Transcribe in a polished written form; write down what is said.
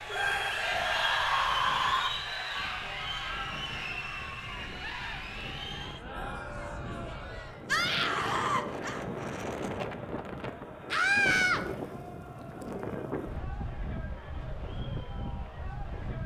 (no speech)